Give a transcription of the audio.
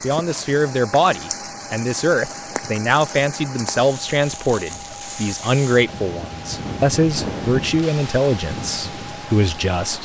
Beyond the sphere of their body, and this earth, they now fancied themselves transported, these ungrateful ones. Possesses virtue and intelligence, who is just,